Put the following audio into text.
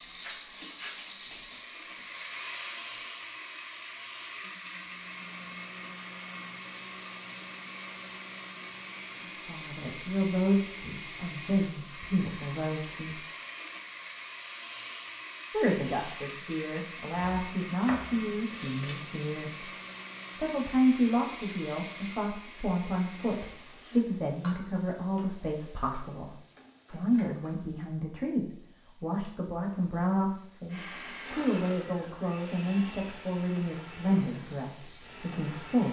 Father, your roasties are very beautiful roasties. Where is Augustus, dear? Alas, he's not here, dear. Several times he lost a heel and crossed the swamp on foot, zigzagging to cover all the space possible. Finally went behind a tree, washed the black and brown off his face, threw away his old clothes, and then stepped forward in his splendid dress, looking so